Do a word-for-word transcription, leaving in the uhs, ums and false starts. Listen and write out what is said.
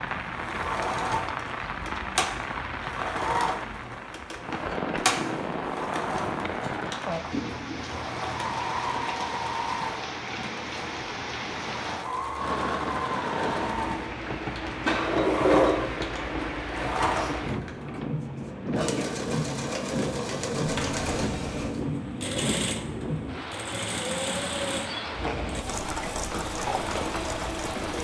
(no speech)